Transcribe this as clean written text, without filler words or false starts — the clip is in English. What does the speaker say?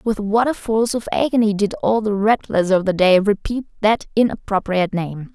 With what a force of agony did all the rattlers of the day repeat that inappropriate name.